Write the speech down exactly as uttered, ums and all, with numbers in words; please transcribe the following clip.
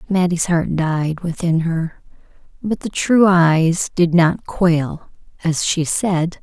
Maddie's heart died within her, but the true eyes did not quail as she said,